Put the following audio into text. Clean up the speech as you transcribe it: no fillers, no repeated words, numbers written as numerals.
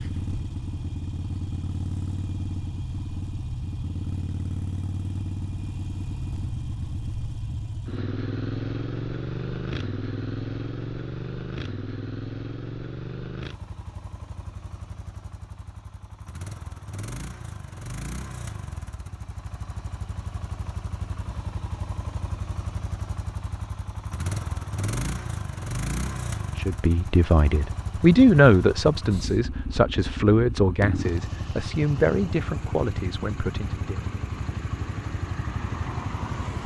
Should be divided. We do know that substances, such as fluids or gases, assume very different qualities when put into different